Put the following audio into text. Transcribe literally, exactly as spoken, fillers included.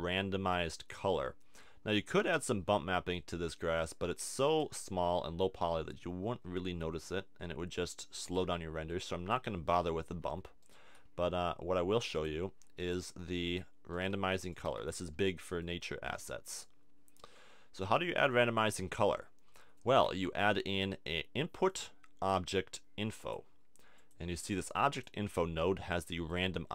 randomized color. Now you could add some bump mapping to this grass, but it's so small and low poly that you wouldn't really notice it, and it would just slow down your renders, so I'm not going to bother with the bump. But uh, what I will show you is the randomizing color. This is big for nature assets. So how do you add randomizing color? Well, you add in a input object info, and you see this object info node has the random